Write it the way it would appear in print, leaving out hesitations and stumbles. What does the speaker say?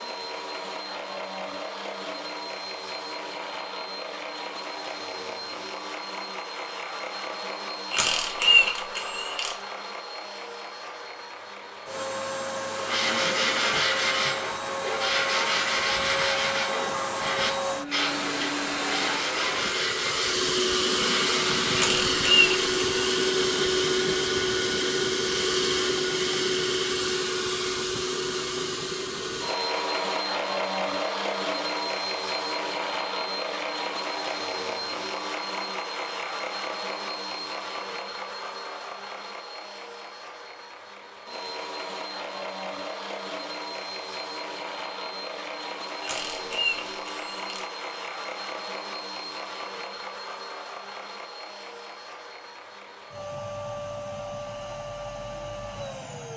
(no speech)